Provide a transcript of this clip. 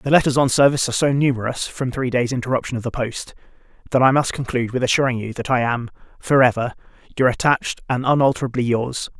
The letters on service are so numerous from 3 days' interruption of the post that I must conclude with assuring you that I am, forever, your attached and unalterably yours,